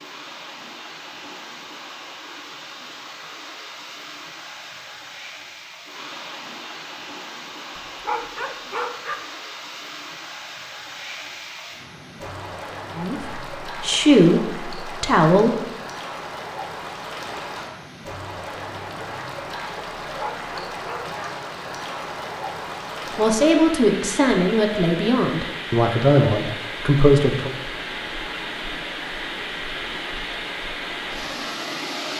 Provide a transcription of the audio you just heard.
Shoe, towel. Was able to examine what lay beyond. Like a diamond, composed of